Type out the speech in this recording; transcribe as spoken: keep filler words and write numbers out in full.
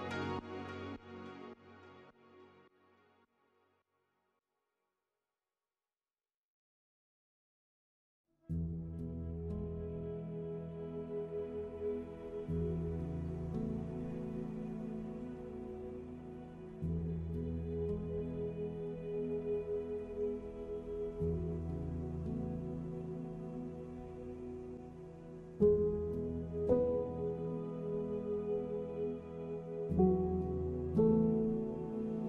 (no speech)